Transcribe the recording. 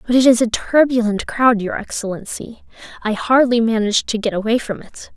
But it is a turbulent crowd, Your Excellency. I hardly managed to get away from it.